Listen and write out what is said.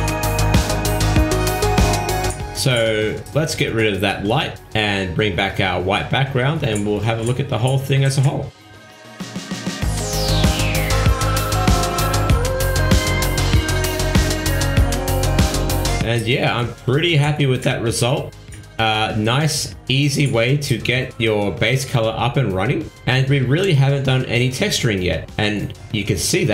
So let's get rid of that light and bring back our white background, and we'll have a look at the whole thing as a whole. And yeah, I'm pretty happy with that result. Nice, easy way to get your base color up and running. And we really haven't done any texturing yet. And you can see that